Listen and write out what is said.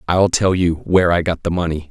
I'll tell you where I got the money.